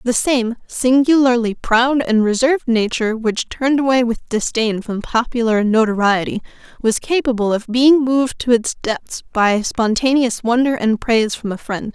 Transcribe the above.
the same singularly proud and reserved nature which turned away with disdain from popular notoriety was capable of being moved to its depths by spontaneous wonder and praise from a friend.